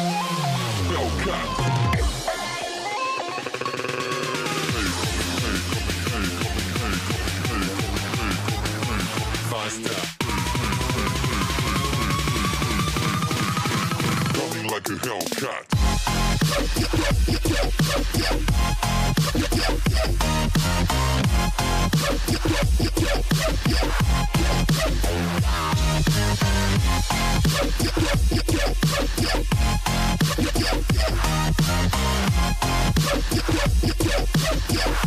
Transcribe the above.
Like a Hellcat.